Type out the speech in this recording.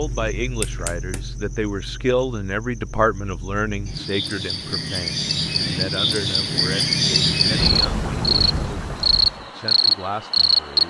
told by English writers that they were skilled in every department of learning, sacred and profane, and that under them were educated many young English children sent to Glastonbury